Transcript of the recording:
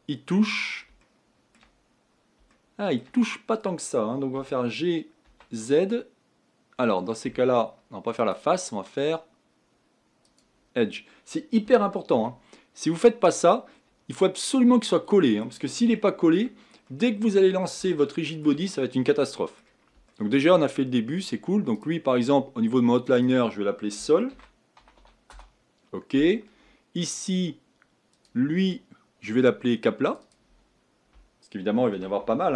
il touche. Ah, il touche pas tant que ça. Hein. Donc on va faire G, Z. Alors dans ces cas-là, on va pas faire la face, on va faire Edge. C'est hyper important. Hein. Si vous ne faites pas ça, il faut absolument qu'il soit collé. Hein, parce que s'il n'est pas collé, dès que vous allez lancer votre rigid body, ça va être une catastrophe. Donc déjà, on a fait le début, c'est cool. Donc lui, par exemple, au niveau de mon outliner, je vais l'appeler Sol. Ok. Ici, lui, je vais l'appeler Capla. Parce qu'évidemment, il va y en avoir pas mal.